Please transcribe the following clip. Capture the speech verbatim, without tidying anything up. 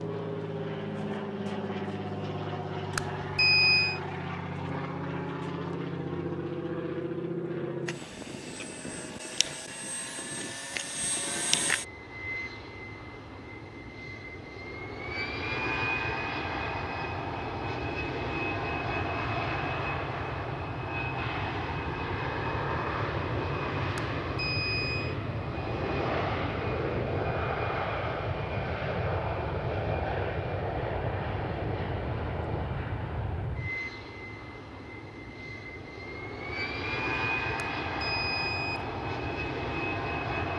(no speech)